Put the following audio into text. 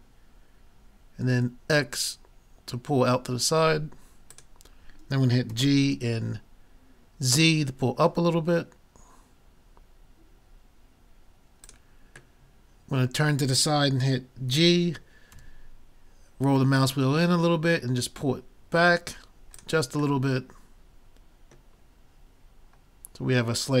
and then X to pull out to the side. Then I'm going to hit G and Z to pull up a little bit. I'm going to turn to the side and hit G, roll the mouse wheel in a little bit and just pull it back just a little bit. So we have a slight